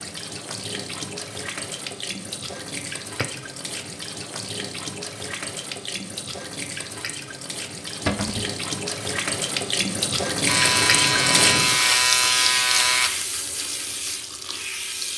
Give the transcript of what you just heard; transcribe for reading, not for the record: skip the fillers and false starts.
(no speech)